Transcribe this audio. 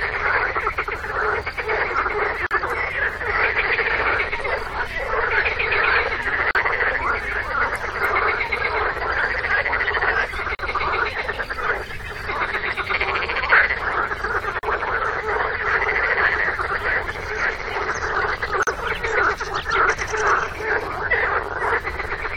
(no speech)